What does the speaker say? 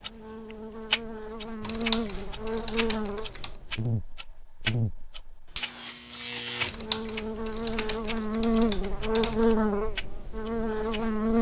(no speech)